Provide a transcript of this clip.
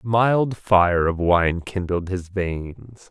Mild fire of wine kindled his veins.